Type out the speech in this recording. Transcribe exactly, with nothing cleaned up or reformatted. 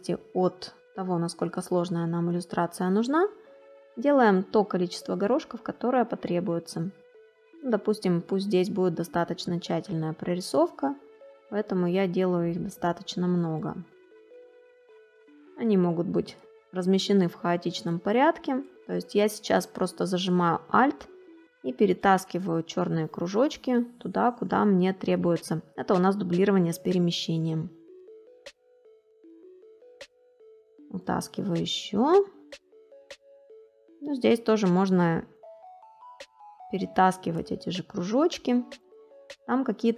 от того, насколько сложная нам иллюстрация нужна, делаем то количество горошков, которое потребуется. Допустим, пусть здесь будет достаточно тщательная прорисовка, поэтому я делаю их достаточно много. Они могут быть размещены в хаотичном порядке, то есть я сейчас просто зажимаю Alt и перетаскиваю черные кружочки туда, куда мне требуется. Это у нас дублирование с перемещением. Утаскиваю еще. Ну, здесь тоже можно перетаскивать эти же кружочки. Там какие-то